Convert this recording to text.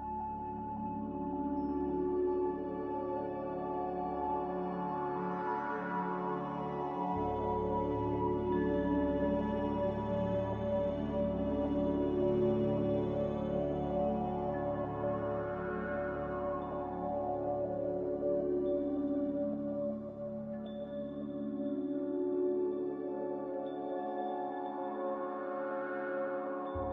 (no speech)